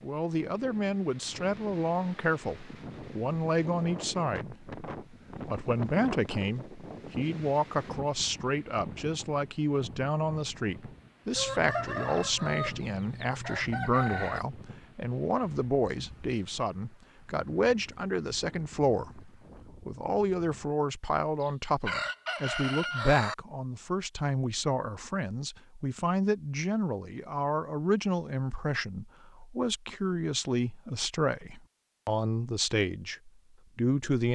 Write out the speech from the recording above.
Well, the other men would straddle along careful, one leg on each side. But when Banta came, he'd walk across straight up, just like he was down on the street. This factory all smashed in after she'd burned a while, and one of the boys, Dave Sodden, got wedged under the second floor, with all the other floors piled on top of it. As we look back on the first time we saw our friends, we find that generally our original impression was curiously astray. On the stage, due to the